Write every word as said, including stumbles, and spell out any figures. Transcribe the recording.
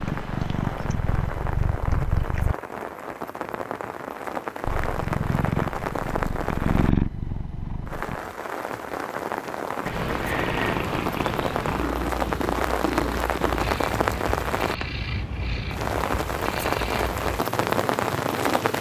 (no speech)